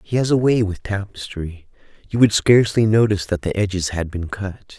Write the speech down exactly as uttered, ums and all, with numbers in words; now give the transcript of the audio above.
He has a way with tapestry. You would scarcely notice that the edges had been cut.